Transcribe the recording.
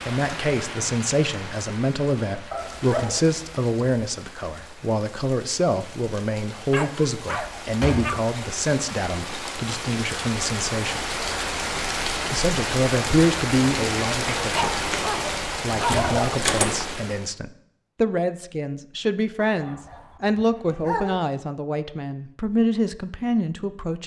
In that case, the sensation as a mental event will consist of awareness of the color, while the color itself will remain wholly physical and may be called the sense datum to distinguish it from the sensation. The subject, however, appears to be a logical fiction, like mathematical points and instant. The Redskins should be friends and look with open eyes on the white men. Permitted his companion to approach